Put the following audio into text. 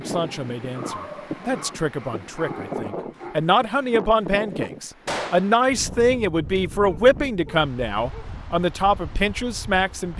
Sancho made answer. That's trick upon trick, I think. And not honey upon pancakes. A nice thing it would be for a whipping to come now on the top of pinchers, smacks, and